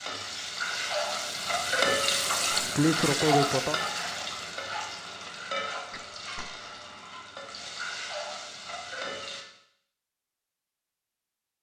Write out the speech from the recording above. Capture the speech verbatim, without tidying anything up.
Please record the photo.